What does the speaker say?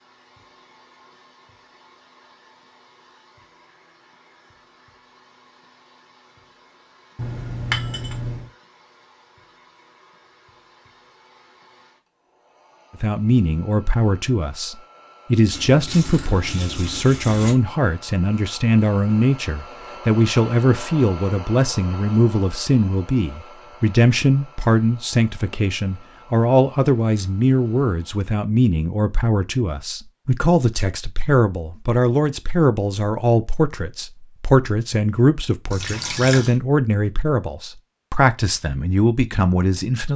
Without meaning or power to us. It is just in proportion as we search our own hearts and understand our own nature that we shall ever feel what a blessing the removal of sin will be. Redemption, pardon, sanctification are all otherwise mere words without meaning or power to us. We call the text a parable, but our Lord's parables are all portraits and groups of portraits rather than ordinary parables. Practice them, and you will become what is infinitely